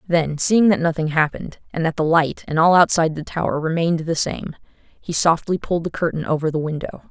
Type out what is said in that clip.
Then, seeing that nothing happened, and that the light and all outside the tower remained the same, he softly pulled the curtain over the window.